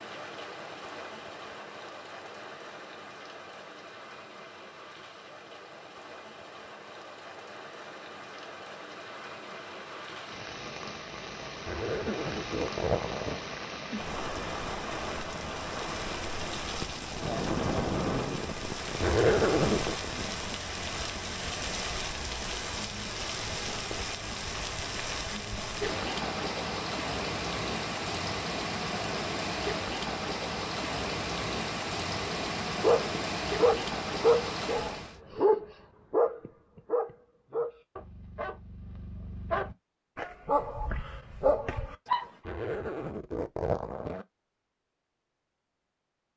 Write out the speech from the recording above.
(no speech)